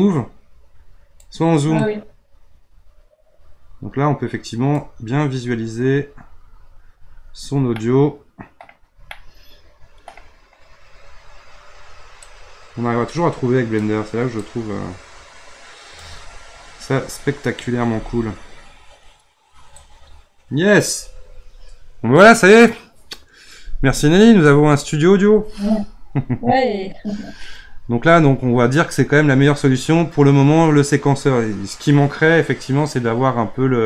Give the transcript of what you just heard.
move, soit en zoom. Ah oui. Donc là, on peut effectivement bien visualiser son audio. On arrivera toujours à trouver avec Blender, c'est là que je trouve ça spectaculairement cool. Yes! Bon, voilà, ça y est! Merci Nelly, nous avons un studio audio. Ouais. Donc là, on va dire que c'est quand même la meilleure solution pour le moment, le séquenceur. Et ce qui manquerait, effectivement, c'est d'avoir un peu